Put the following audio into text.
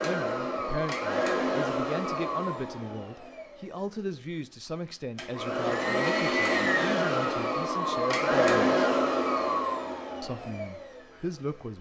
Homer, apparently, as he began to get on a bit in the world, he altered his views to some extent as regards the iniquity of cleaving on to a decent share of the government. Softening him. His look was